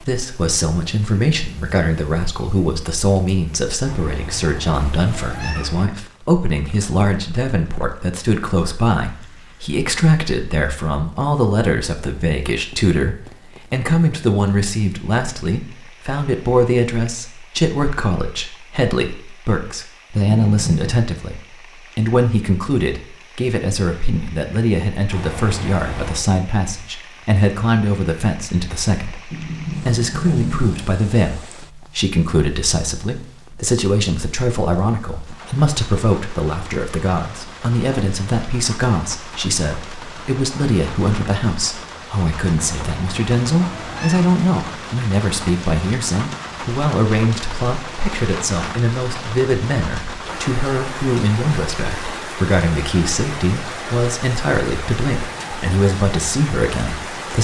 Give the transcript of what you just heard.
This was so much information regarding the rascal who was the sole means of separating Sir John Dunfern and his wife. Opening his large Davenport that stood close by, he extracted therefrom all the letters of the vaguish tutor, and coming to the one received lastly, found it bore the address Chitworth College, Headley, Berks. Diana listened attentively, and when he concluded, gave it as her opinion that Lydia had entered the first yard by the side passage, and had climbed over the fence into the second. As is clearly proved by the veil, she concluded decisively, the situation was a trifle ironical, and must have provoked the laughter of the gods. On the evidence of that piece of gauze, she said, it was Lydia who entered the house. Oh, I couldn't say that, Mr. Denzil, as I don't know, and I never speak by hearsay. The well-arranged plot pictured itself in a most vivid manner to her who, in one respect, regarding the key's safety, was entirely to blame, and who was but to see her again